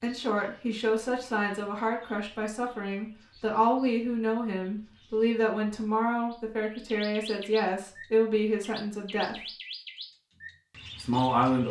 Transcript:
In short, he shows such signs of a heart crushed by suffering that all we who know him believe that when tomorrow the fair Quiteria says yes, it will be his sentence of death. Small island